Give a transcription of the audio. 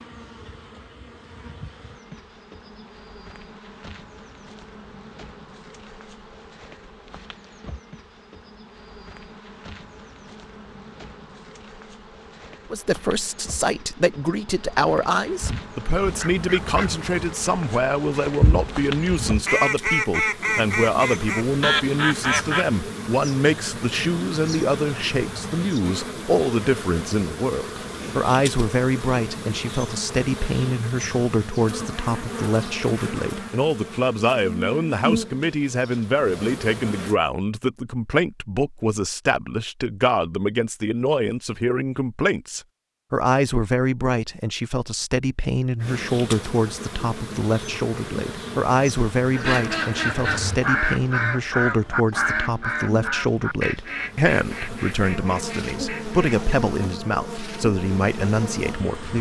Was the first sight that greeted our eyes? The poets need to be concentrated somewhere where they will not be a nuisance to other people, and where other people will not be a nuisance to them. One makes the shoes and the other shakes the muse. All the difference in the world. Her eyes were very bright, and she felt a steady pain in her shoulder towards the top of the left shoulder blade. In all the clubs I have known, the house committees have invariably taken the ground that the complaint book was established to guard them against the annoyance of hearing complaints. Her eyes were very bright, and she felt a steady pain in her shoulder towards the top of the left shoulder blade. Her eyes were very bright, and she felt a steady pain in her shoulder towards the top of the left shoulder blade. Hand, returned Demosthenes, putting a pebble in his mouth, so that he might enunciate more clearly.